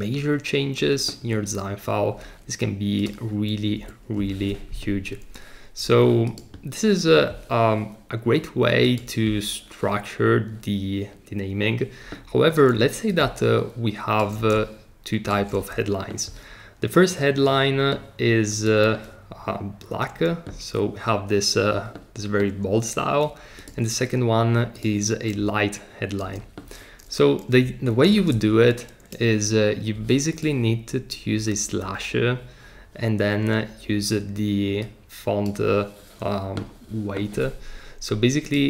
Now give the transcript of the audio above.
major changes in your design file, this can be really, really huge. So this is a great way to structure the naming. However, let's say that we have two types of headlines. The first headline is black, so we have this very bold style, and the second one is a light headline. So the way you would do it is you basically need to use a slash and then use the font weight. So basically